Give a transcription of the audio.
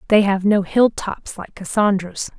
They have no hilltops like Cassandra's.